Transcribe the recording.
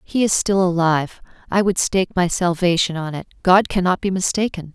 He is still alive. I would stake my salvation on it. God cannot be mistaken.